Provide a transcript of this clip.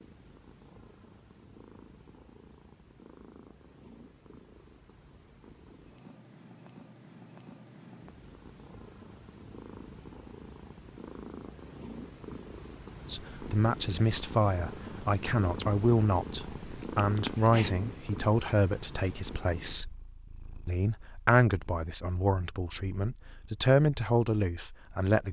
The match has missed fire. I cannot, I will not. And, rising, he told Herbert to take his place. Lean, angered by this unwarrantable treatment, determined to hold aloof and let the